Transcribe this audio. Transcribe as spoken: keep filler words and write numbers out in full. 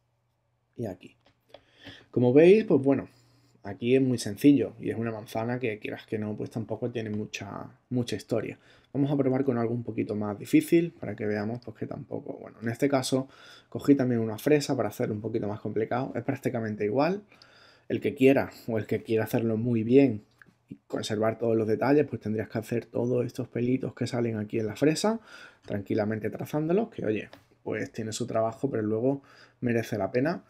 y aquí. Como veis, pues bueno, aquí es muy sencillo y es una manzana que, quieras que no, pues tampoco tiene mucha, mucha historia. Vamos a probar con algo un poquito más difícil para que veamos pues que tampoco, bueno, en este caso cogí también una fresa para hacerlo un poquito más complicado. Es prácticamente igual. El que quiera o el que quiera hacerlo muy bien y conservar todos los detalles, pues tendrías que hacer todos estos pelitos que salen aquí en la fresa, tranquilamente trazándolos, que oye, pues tiene su trabajo, pero luego merece la pena.